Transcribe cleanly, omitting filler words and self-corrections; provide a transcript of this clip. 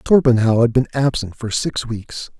Torpenhow had been absent for 6 weeks.